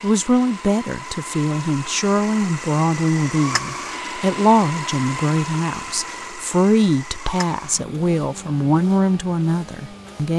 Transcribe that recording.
It was really better to feel him surely and broadly within, at large in the great house, free to pass at will from one room to another,